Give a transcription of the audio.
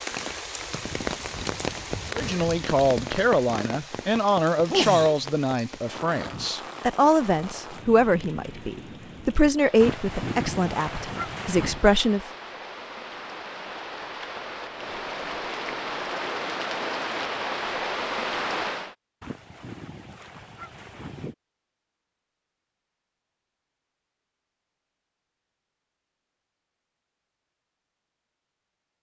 Originally called Carolina in honor of Charles IX of France. At all events, whoever he might be, the prisoner ate with an excellent appetite. His expression of